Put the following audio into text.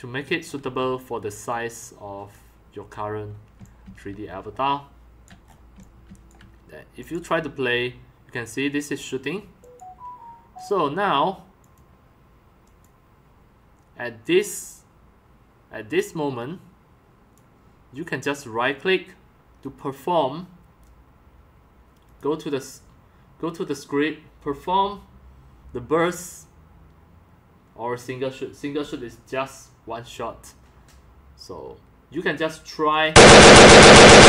to make it suitable for the size of your current 3D avatar. If you try to play, you can see this is shooting. So now at this moment, you can just right click to perform, go to the script, perform the burst or single shoot. Single shoot is just one shot. So you can just try